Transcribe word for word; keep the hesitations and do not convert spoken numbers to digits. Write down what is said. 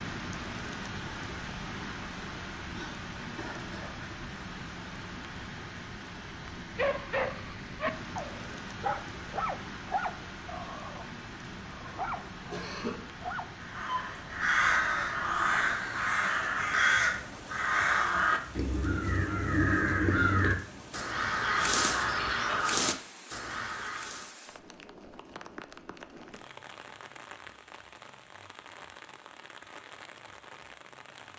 (no speech)